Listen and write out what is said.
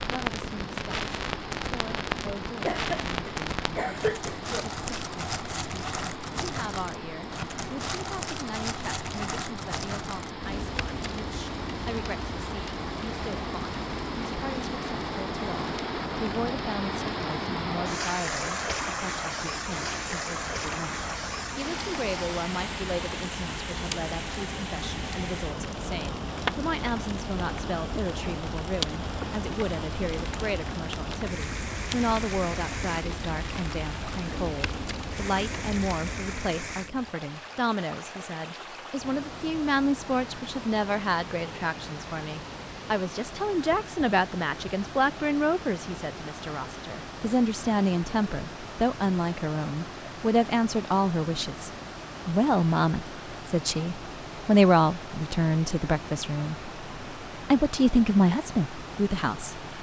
Now the scene starts. Or goes away We have our ear. With 2,009 tracks in addition to that Neapolitan ice one, which, I regret to say, you still bought, this part is successful to all. We've already found that circulation is more desirable, especially if you think it's worth a few months. He listened gravely while Mike related the incidents which had led up to his confession and the results of the same. For my absence will not spell irretrievable ruin, as it would at a period of greater commercial activity, when all the world outside is dark and damp and cold. The light and warmth of the place are comforting. "Dominoes," he said, "is one of the few manly sports which have never had great attractions for me." "I was just telling Jackson about the match against Blackburn Rovers," he said to Mr. Rossiter. His understanding and temper, though unlike her own, would have answered all her wishes. "Well, mamma," said she, when they were all returned to the breakfast room, "and what do you think of my husband?" "Who the house?"